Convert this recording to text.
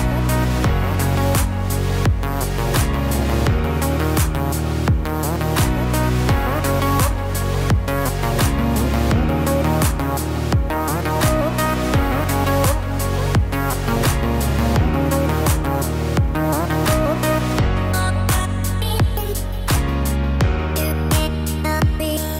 (no speech)